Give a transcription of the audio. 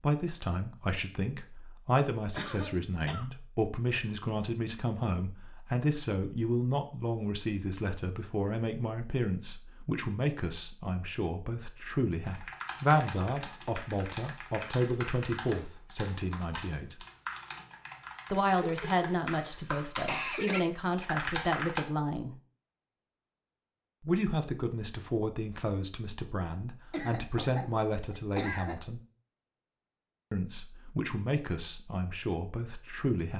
By this time, I should think, either my successor is named, or permission is granted me to come home, and if so, you will not long receive this letter before I make my appearance, which will make us, I am sure, both truly happy. Vanguard, off Malta, October the 24th, 1798. The Wilders had not much to boast of, even in contrast with that wicked line. Will you have the goodness to forward the enclosed to Mr. Brand, and to present my letter to Lady Hamilton, which will make us, I am sure, both truly happy.